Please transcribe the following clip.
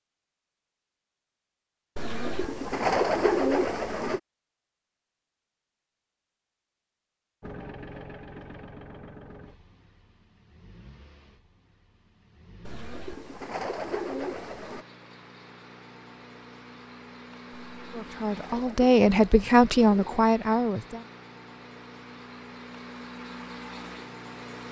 Worked hard all day and had been counting on a quiet hour with Dad.